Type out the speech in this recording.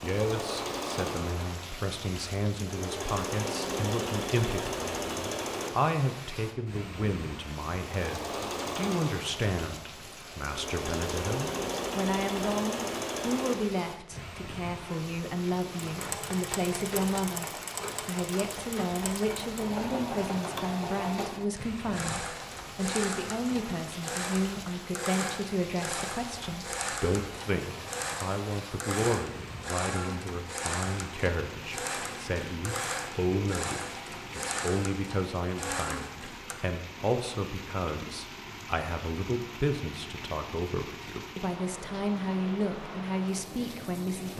Yes, said the man, thrusting his hands into his pockets and looking impudent. I have taken the wind into my head. Do you understand, Master Benedetto? When I am gone, who will be left to care for you and love you in the place of your mother? I have yet to learn in which of the London prisons Van Brandt was confined, and she was the only person to whom I could venture to address the question. Don't think I want the glory of riding into a fine carriage, said he. Oh no, it's only because I am tired, and also because I have a little business to talk over with you. By this time how you look and how you speak when Mrs.